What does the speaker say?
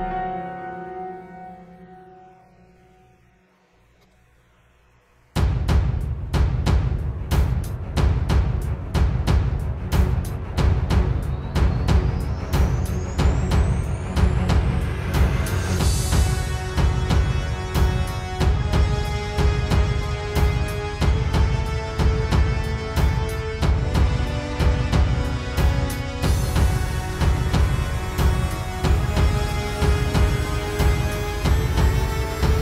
(no speech)